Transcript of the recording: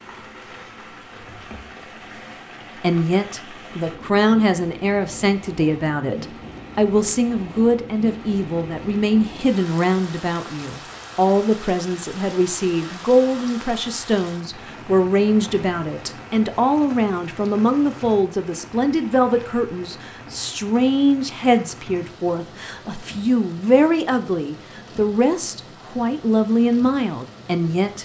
And yet the crown has an air of sanctity about it. I will sing of good and of evil that remain hidden round about you. All the presents it had received, gold and precious stones, were ranged about it, and all around, from among the folds of the splendid velvet curtains, strange heads peered forth, a few very ugly, the rest quite lovely and mild. And yet